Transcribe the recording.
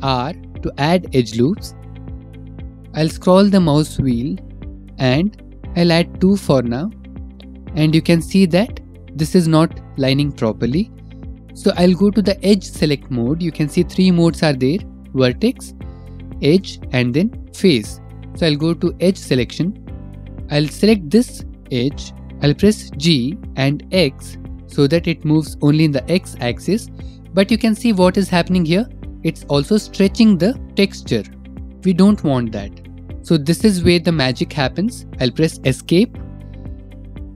R to add edge loops. I'll scroll the mouse wheel and I'll add 2 for now. And you can see that this is not lining properly. So I'll go to the edge select mode. You can see 3 modes are there: vertex, edge and then face. So I'll go to edge selection. I'll select this edge. I'll press G and X so that it moves only in the X axis. But you can see what is happening here. It's also stretching the texture. We don't want that. So this is where the magic happens. I'll press escape.